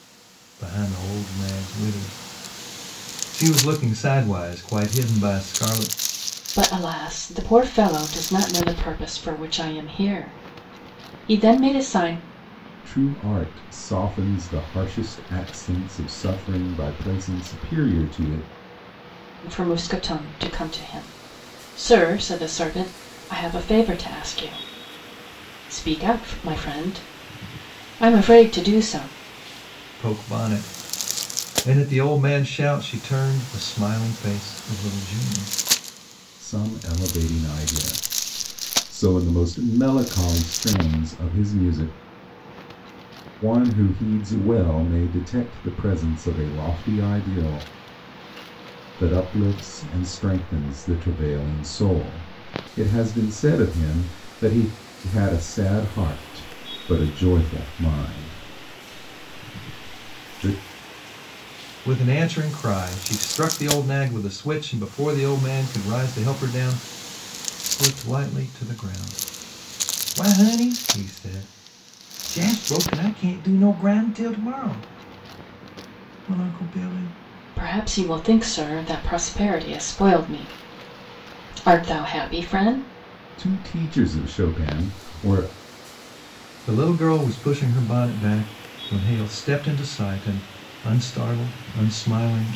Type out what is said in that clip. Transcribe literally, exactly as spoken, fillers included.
behind the old man's widow. She was looking sidewise, quite hidden by a scarlet. But alas, the poor fellow does not know the purpose for which I am here. He then made a sign. True art softens the harshest accents of suffering by placing superior to it. For Mousqueton to come to him. Sir, said the servant, I have a favor to ask you. Speak out, my friend. I'm afraid to do so. Poke bonnet. And at the old man's shout, she turned the smiling face of little June. Some elevating idea. So in the most melancholy strains of his music, one who heeds well may detect the presence of a lofty ideal that uplifts and strengthens the travailing soul. It has been said of him that he had a sad heart, but a joyful mind. The With an answering cry, she struck the old nag with a switch, and before the old man could rise to help her down, slipped lightly to the ground. Why, honey, he said, Jack's broken. I can't do no ground till tomorrow. Well, Uncle Billy. Perhaps you will think, sir, that prosperity has spoiled me. Art thou happy, friend? Two teachers of Chopin were... The little girl was pushing her bonnet back when Hale stepped into sight and, unstartled, unsmiling,